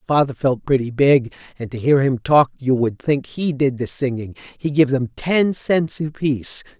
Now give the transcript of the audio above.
Father felt pretty big, and to hear him talk, you would think he did the singing. He gave them 10 cents apiece